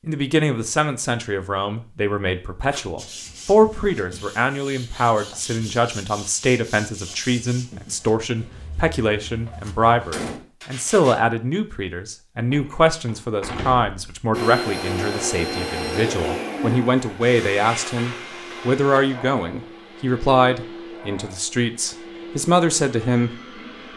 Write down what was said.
In the beginning of the 7th century of Rome, they were made perpetual. 4 praetors were annually empowered to sit in judgment on the state offenses of treason, extortion, peculation, and bribery. And Sylla added new praetors and new questions for those crimes which more directly injure the safety of the individual. When he went away, they asked him, "Whither are you going?" He replied, "Into the streets." His mother said to him,